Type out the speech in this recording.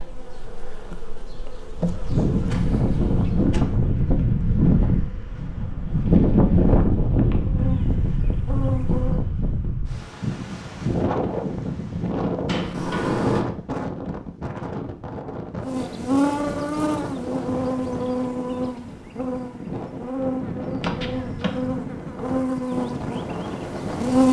(no speech)